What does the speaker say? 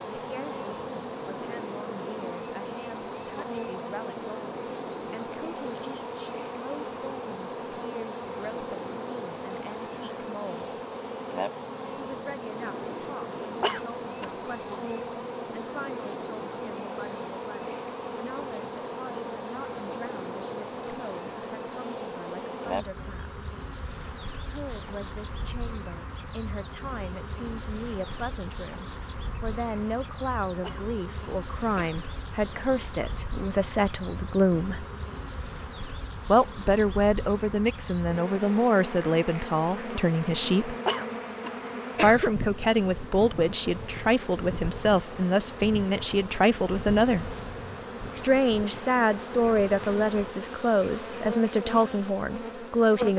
Scarcely for 10 long years a hand touched these relic goals, and coating each, slow forms appeared the growth of clean and antique mould. Okay. He was ready enough to talk and to answer questions, and finally told him the bundle of letters. The knowledge that Claudia was not to drown as she had supposed had come to her like a Okay. thunderclap. Hers was this chamber. In her time it seemed to me a pleasant room, for then no cloud of grief or crime had cursed it with a settled gloom. Well, better wed over the mixen than over the moor, said Laban Tall, turning his sheep. Far from coquetting with Boldwood, she had trifled with himself, and thus feigning that she had trifled with another. Strange, sad story that the letters disclosed, as Mr. Tulkinghorn, gloating